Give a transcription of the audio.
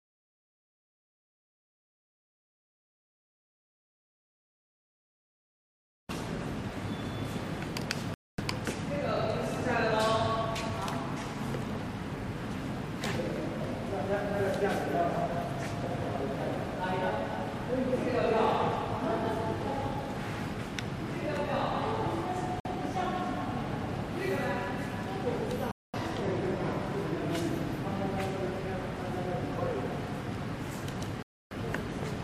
(no speech)